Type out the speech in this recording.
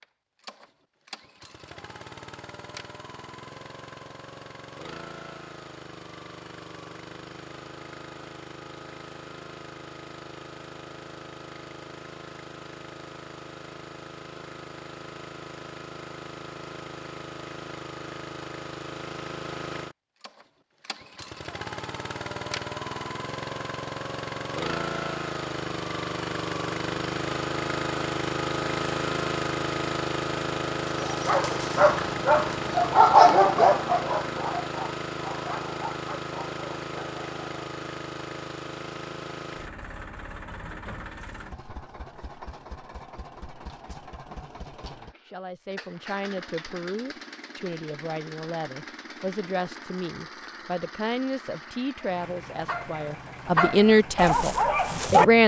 Shall I say from China to Peru? Opportunity of writing a letter was addressed to me by the kindness of T. Travels, Esquire, of the Inner Temple. It ran